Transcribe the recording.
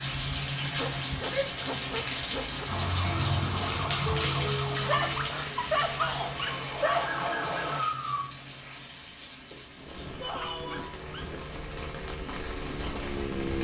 (no speech)